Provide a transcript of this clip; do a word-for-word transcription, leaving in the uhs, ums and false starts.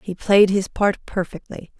He played his part perfectly.